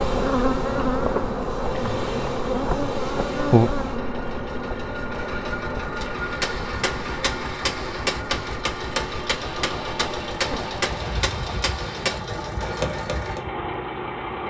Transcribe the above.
(no speech)